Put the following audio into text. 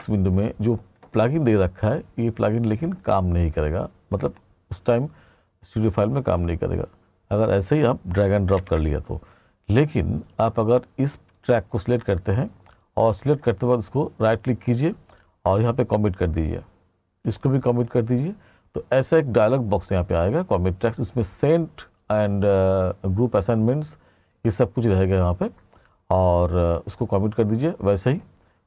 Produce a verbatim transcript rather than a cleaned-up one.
इस विंडो में जो प्लगइन दे रखा है ये प्लगइन लेकिन काम नहीं करेगा, मतलब उस टाइम स्टूडियो फाइल में काम नहीं करेगा अगर ऐसे ही आप ड्रैग एंड ड्रॉप कर लिया तो। लेकिन आप अगर इस ट्रैक को सिलेक्ट करते हैं और सिलेक्ट करते वक्त इसको राइट क्लिक कीजिए और यहाँ पे कमिट कर दीजिए, इसको भी कमिट कर दीजिए, तो ऐसा एक डायलॉग बॉक्स यहाँ पे आएगा कमिट ट्रैक्स, इसमें सेंट एंड ग्रुप असाइनमेंट्स ये सब कुछ रहेगा यहाँ पे और uh, उसको कमिट कर दीजिए। वैसे ही